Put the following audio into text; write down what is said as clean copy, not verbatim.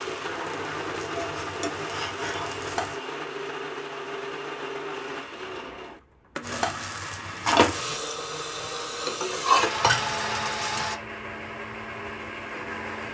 (no speech)